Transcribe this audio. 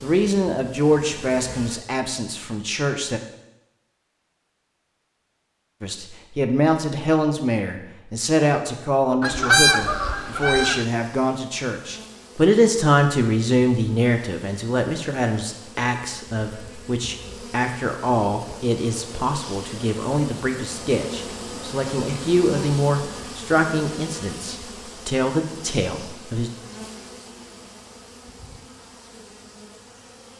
The reason of George Bascom's absence from church that he had mounted Helen's mare and set out to call on Mr. Hooker before he should have gone to church. But it is time to resume the narrative and to let Mr. Adams' acts, of which, after all, it is possible to give only the briefest sketch, selecting a few of the more striking incidents, tell the tale of his